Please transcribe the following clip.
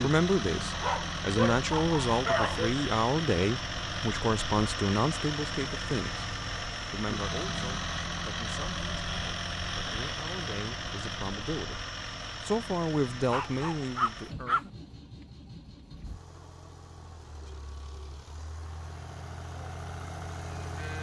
Remember this, as a natural result of a 3-hour day, which corresponds to an unstable state of things. Remember also that in some instances, a 3-hour day is a probability. So far we've dealt mainly with the Earth.